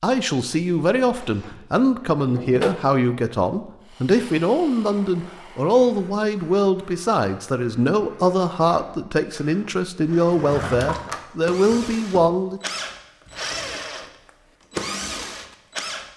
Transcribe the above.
I shall see you very often, and come and hear how you get on, and if in all London, or all the wide world besides, there is no other heart that takes an interest in your welfare, there will be one...